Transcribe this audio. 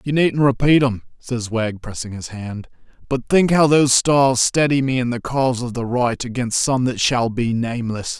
"You needn't repeat 'em," says Wegg, pressing his hand. "But think how those stars steady me in the cause of the right against some that shall be nameless.